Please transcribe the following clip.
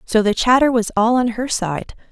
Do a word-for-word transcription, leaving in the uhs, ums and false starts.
So the chatter was all on her side.